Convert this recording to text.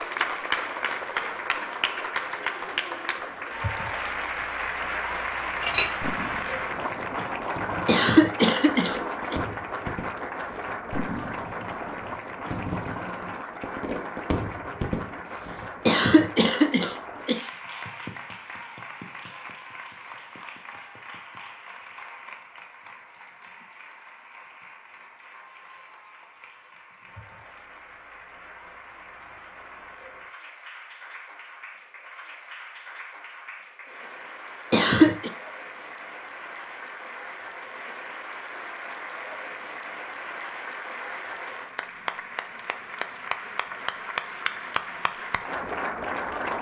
(no speech)